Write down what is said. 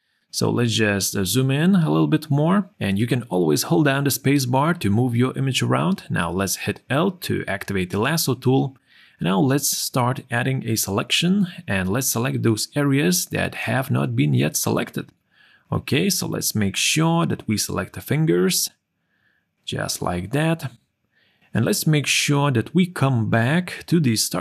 So let's just zoom in a little bit more, and you can always hold down the spacebar to move your image around. Now let's hit L to activate the lasso tool. Now let's start adding a selection, and let's select those areas that have not been yet selected. Okay, so let's make sure that we select the fingers, just like that. And let's make sure that we come back to the start